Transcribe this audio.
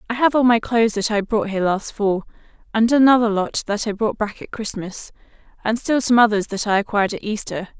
I have all my clothes that I brought here last fall, and another lot that I brought back at Christmas, and still some others that I acquired at Easter,